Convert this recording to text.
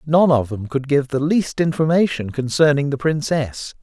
None of them could give the least information concerning the princess.